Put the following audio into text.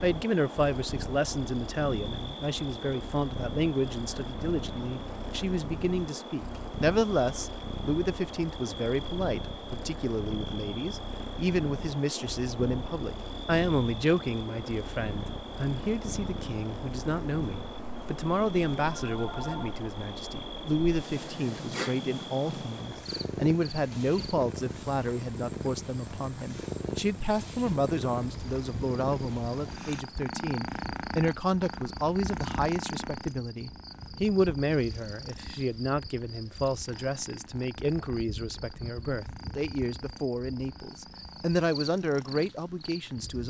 I had given her 5 or 6 lessons in Italian, and as she was very fond of that language and studied diligently, she was beginning to speak. Nevertheless, Louis XV was very polite, particularly with ladies, even with his mistresses when in public. "I am only joking, my dear friend. I am here to see the king, who does not know me. But tomorrow the ambassador will present me to his majesty." Louis XV was great in all things, and he would have had no faults if flattery had not forced them upon him. She had passed from her mother's arms to those of Lord Albemarle at the age of 13, and her conduct was always of the highest respectability. He would have married her if she had not given him false addresses to make inquiries respecting her birth, 8 years before in Naples, and that I was under great obligations to his